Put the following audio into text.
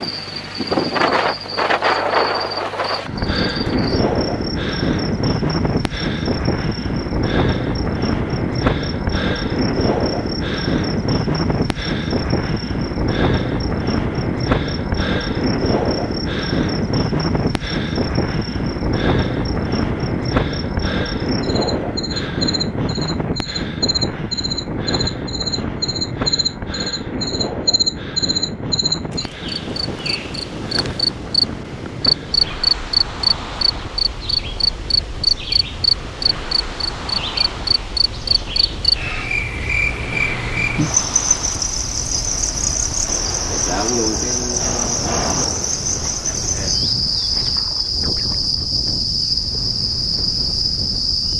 (no speech)